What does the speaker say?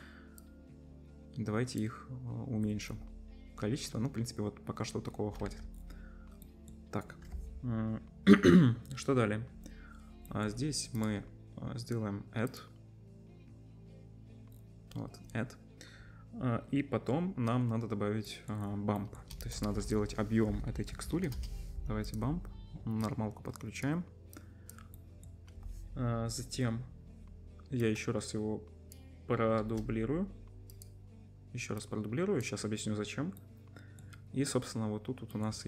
Давайте их уменьшим. Количество, ну, в принципе, вот пока что такого хватит. Так, что далее? Здесь мы сделаем add. Вот, add. И потом нам надо добавить bump. То есть надо сделать объем этой текстуре. Давайте bump. Нормалку подключаем. Затем я еще раз его продублирую. Еще раз продублирую. Сейчас объясню зачем. И, собственно, вот тут у нас